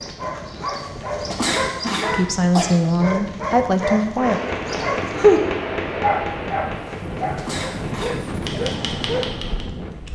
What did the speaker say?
Keep silencing longer. I'd like to be quiet.